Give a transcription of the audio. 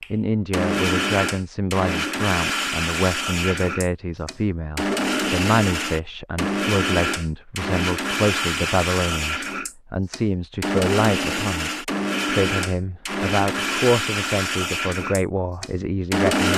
In India, where the dragon symbolizes drought and the western river deities are female, the Manu fish and flood legend resembles closely the Babylonian, and seems to throw light upon it. Fate of him, about a quarter of a century before the Great War, is easily recognized.